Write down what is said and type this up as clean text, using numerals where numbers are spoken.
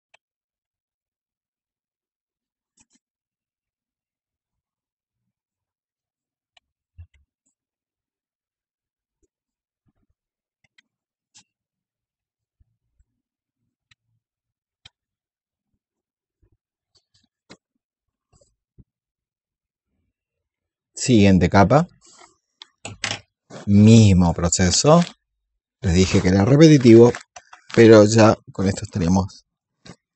Siguiente capa. Mismo proceso. Les dije que era repetitivo, pero ya con esto estaríamos